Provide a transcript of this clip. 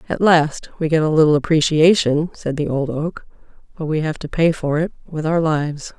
"At last we get a little appreciation," said the old oak, "but we have to pay for it with our lives."